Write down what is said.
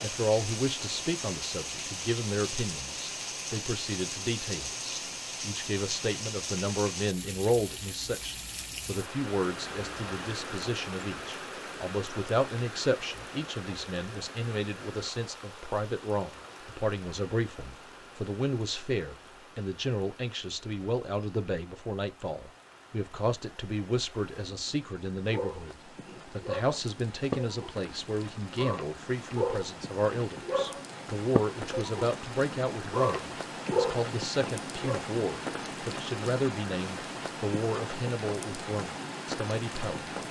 After all who wished to speak on the subject had given their opinions, they proceeded to details. Each gave a statement of the number of men enrolled in his section, with a few words as to the disposition of each. Almost without an exception, each of these men was animated with a sense of private wrong. The parting was a brief one, for the wind was fair, and the general anxious to be well out of the bay before nightfall. We have caused it to be whispered as a secret in the neighborhood, that the house has been taken as a place where we can gamble free from the presence of our elders. The war which was about to break out with Rome is called the Second Punic War, but it should rather be named the War of Hannibal with Rome. It's the mighty power